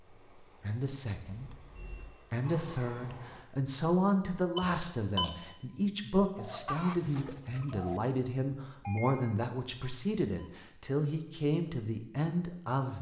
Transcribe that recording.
and the second, and the third, and so on to the last of them. And each book astounded and delighted him more than that which preceded it, till he came to the end of